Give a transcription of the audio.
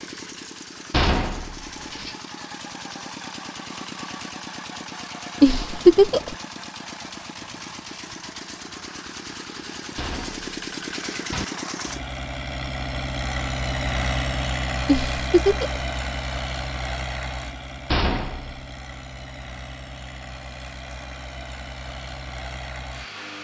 (no speech)